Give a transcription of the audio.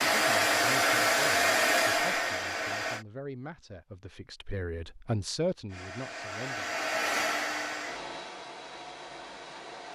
on the very matter of the Fixed Period, and certainly would not surrender.